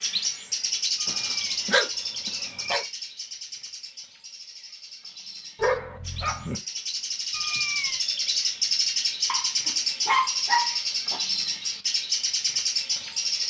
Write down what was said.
(no speech)